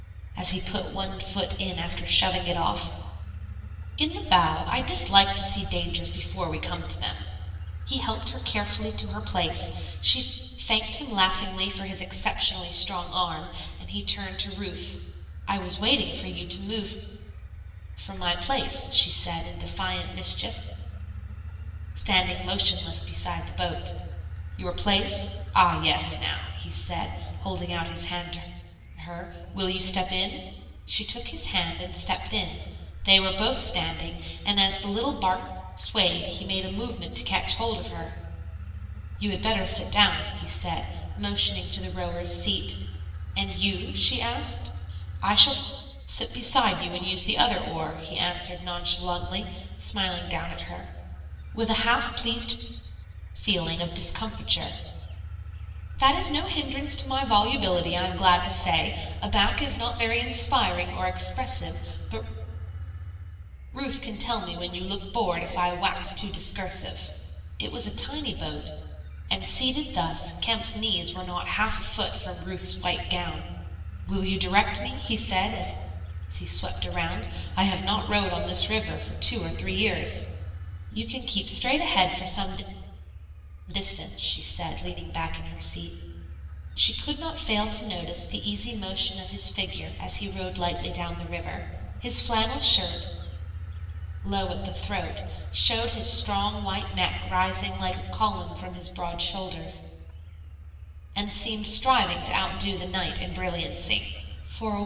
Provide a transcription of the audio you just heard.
as he put one foot in after shoving it off. "In the bow I dislike to see dangers before we come to them." He helped her carefully to her place. She thanked him laughingly for his exceptionally strong arm, and he turned to Ruth. "I was waiting for you to move from my place," she said in defiant mischief, standing motionless beside the boat. "Your place? Ah, yes, now," he said, holding out his hand to her. "Will you step in?" She took his hand and stepped in. They were both standing, and as the little bark swayed, he made a movement to catch hold of her. "You had better sit down," he said, motioning to the rower's seat. "And you?" she asked. "I shall sit beside you and use the other oar," he answered nonchalantly, smiling down at her, with a half-pleased feeling of discomfiture. "That is no hindrance to my volubility, I am glad to say. A back is not very inspiring or expressive, but Ruth can tell me when you look bored if I wax too discursive." It was a tiny boat, and seated thus, Kemp's knees were not half a foot from Ruth's white gown. "Will you direct me?" he said as he swept around. "I have not rowed on this river for 2 or 3 years." "You can keep straight ahead for some distance," she said, leaning back in her seat. She could not fail to notice the easy motion of his figure as he rowed lightly down the river. His flannel shirt, low at the throat, showed his strong white neck rising like a column from his broad shoulders, and seemed striving to outdo the night in brilliancy. For a